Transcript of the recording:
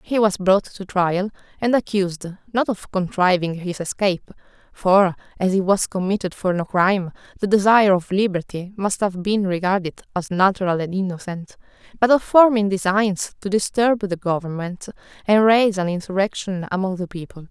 He was brought to trial and accused not of contriving his escape, for, as he was committed for no crime, the desire of liberty must have been regarded as natural and innocent, but of forming designs to disturb the government and raise an insurrection among the people.